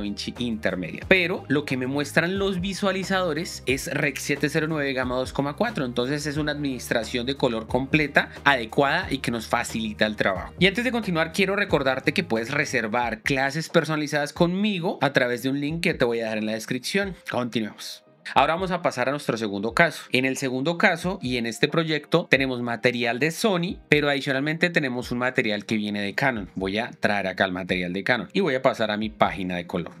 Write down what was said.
DaVinci intermedia. Pero lo que me muestran los visualizadores es Rec 709 gama 2,4. Entonces es una administración de color completa, adecuada y que nos facilita el trabajo. Y antes de continuar, quiero recordarte que puedes reservar clases personalizadas conmigo a través de un link que te voy a dar en la descripción. Continuemos. Ahora vamos a pasar a nuestro segundo caso. En el segundo caso y en este proyecto tenemos material de Sony, pero adicionalmente tenemos un material que viene de Canon. Voy a traer acá el material de Canon y voy a pasar a mi página de color.